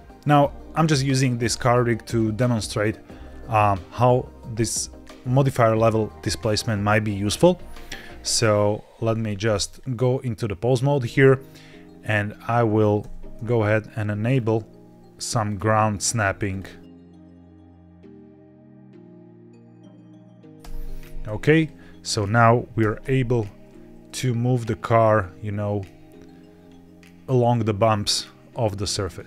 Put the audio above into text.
Now, I'm just using this car rig to demonstrate how this modifier level displacement might be useful. So let me just go into the pose mode here, and I will go ahead and enable some ground snapping. Okay, so now we're able to move the car, you know, along the bumps of the surface.